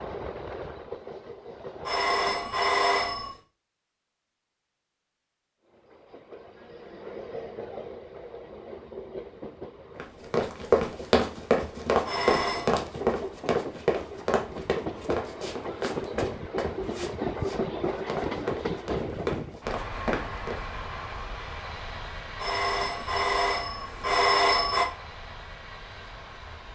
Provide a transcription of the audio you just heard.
(no speech)